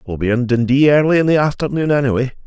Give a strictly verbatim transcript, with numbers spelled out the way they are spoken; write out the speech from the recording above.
We'll be in Dundee early in the afternoon anyway.